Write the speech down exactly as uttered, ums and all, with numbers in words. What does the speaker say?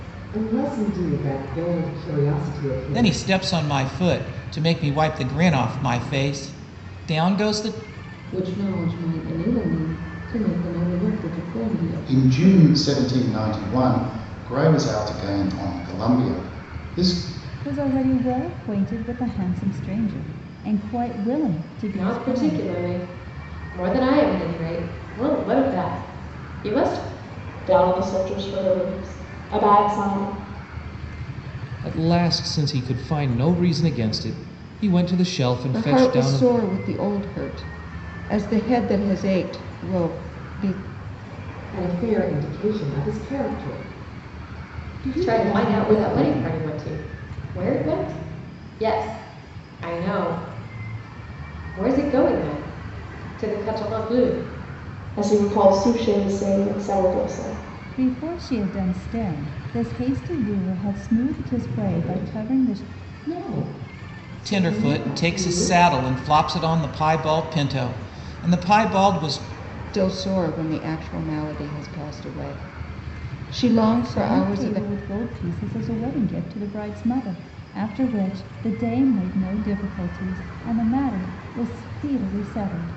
Unless indeed that veiled curiosity appears. Then he steps on my foot to make me wipe the grin off my face. Down goes the... Which knowledge might enable me to make them overlook the deformity of... In June seventeen ninety-one, Gray was out again on Columbia. This was already well acquainted with the handsome stranger, and quite willing to be... Not particularly. More than I am, at any rate. Well, what of that? You must down on the soldiers for their reliefs. A bad sign. At last, since he could find no reason against it, he went to the shelf and the fetched heart down... The heart was sore with the old hurt, as the head that has ached will be... And a fair indication of his character. Did you try to find out where that wedding party went to? Where it went? Yes, I know. Where's it going then? To the Catalan Bleu, as he recalled Suchet saying in Sourdough. Before she had done staring, this hasty wooer had smoothed his way by covering the... Sh no. Tenderfoot takes his saddle and flops it on the piebald Pinto, and the piebald was still sore when the actual malady has passed away. She longed for hours of it with gold pieces as a wedding gift to the bride's mother, after which the dame made no difficulties, and the matter was speedily settled.